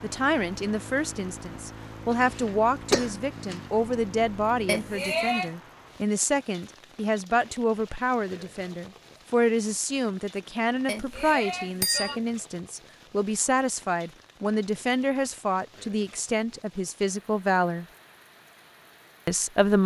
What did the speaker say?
The tyrant, in the first instance, will have to walk to his victim over the dead body of her defender. In the second, he has but to overpower the defender, for it is assumed that the canon of propriety in the second instance will be satisfied when the defender has fought to the extent of his physical valor. Of the